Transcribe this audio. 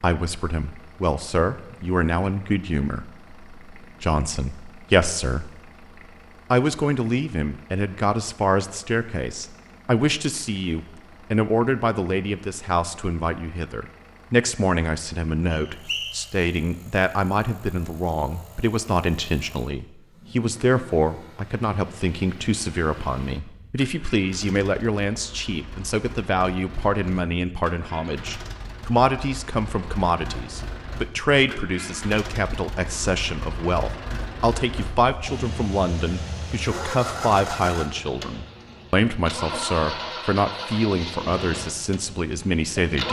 I whispered him. Well, sir, you are now in good humor. Johnson. Yes, sir. I was going to leave him and had got as far as the staircase. I wish to see you, and am ordered by the lady of this house to invite you hither. Next morning I sent him a note, stating that I might have been in the wrong, but it was not intentionally. He was therefore, I could not help thinking, too severe upon me. But if you please, you may let your lands cheap, and so get the value part in money and part in homage. Commodities come from commodities, but trade produces no capital accession of wealth. I'll take you 5 children from London, who shall cuff 5 Highland children. I blamed myself, sir, for not feeling for others as sensibly as many say they do.